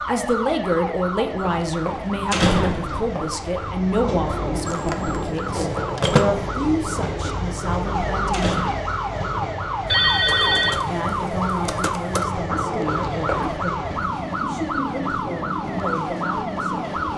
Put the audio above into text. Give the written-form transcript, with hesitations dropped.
as the laggard or late riser may have a type of cold biscuit and no waffles or buckwheat cakes, there are few such on the Southern plantation. And if one often carries the musty or half the you should be looking for the